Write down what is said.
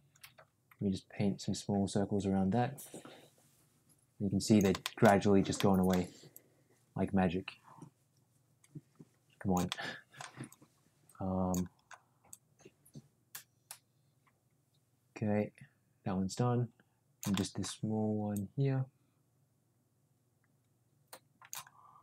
Let me just paint some small circles around that. You can see they're gradually just going away like magic. Come on. Okay, that one's done. And just this small one here.